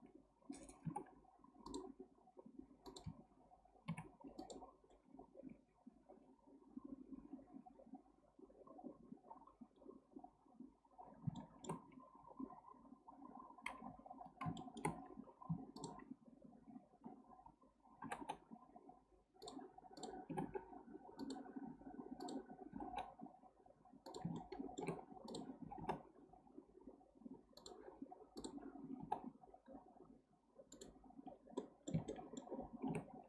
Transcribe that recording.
(no speech)